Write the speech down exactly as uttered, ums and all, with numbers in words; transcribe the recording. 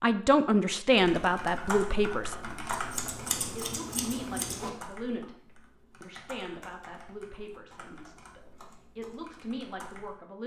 I don't understand about that blue papers. It looks to me like you look a lunatic. Understand about that blue paper sentence. It looks to me like the work of a lunatic.